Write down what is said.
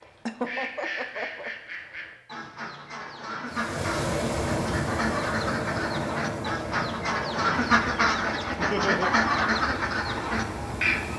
(no speech)